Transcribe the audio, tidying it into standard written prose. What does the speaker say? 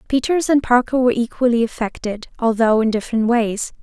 Peters and Parker were equally affected, although in different ways.